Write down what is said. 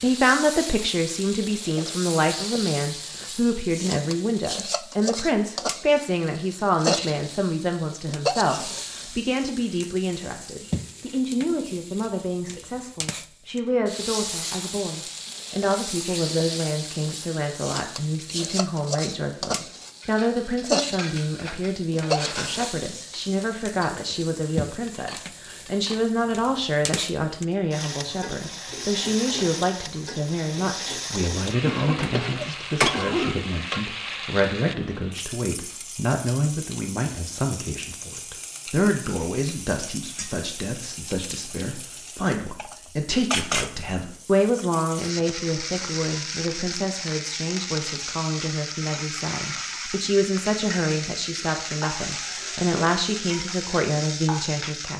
He found that the pictures seemed to be scenes from the life of a man who appeared in every window, and the prince, fancying that he saw in this man some resemblance to himself, began to be deeply interested. The ingenuity of the mother being successful, she reared the daughter as a boy. And all the people of those lands came to Sir Lancelot and received him home right joyfully. Now though the Princess Sunbeam appeared to be only a poor shepherdess, she never forgot that she was a real princess, and she was not at all sure that she ought to marry a humble shepherd, though she knew she would like to do so very much. We alighted upon the entrances to the square she had mentioned, where I directed the coach to wait, not knowing but that we might have some occasion for it. There are doorways and dust heaps for such deaths and such despair. Find one, and take your flight to heaven. The way was long and lay through a thick wood, where the princess heard strange voices calling to her from every side, but she was in such a hurry that she stopped for nothing, and at last she came to the courtyard of the enchanter's castle.